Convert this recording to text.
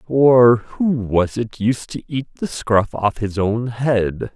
Or who was it used to eat the scruff off his own head?